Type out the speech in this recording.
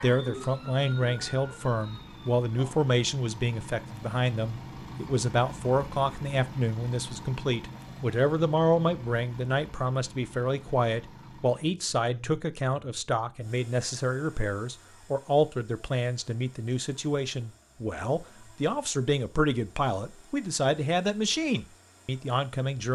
There, their front line ranks held firm while the new formation was being effected behind them. It was about 4 o'clock in the afternoon when this was complete. Whatever the morrow might bring, the night promised to be fairly quiet, while each side took account of stock and made necessary repairs, or altered their plans to meet the new situation. Well, the officer being a pretty good pilot, we decided to have that machine meet the oncoming German